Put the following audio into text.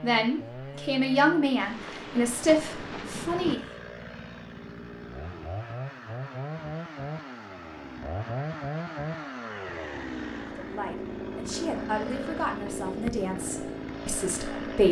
Then came a young man in a stiff, funny... light, and she had utterly forgotten herself in the dance. Sister, baby.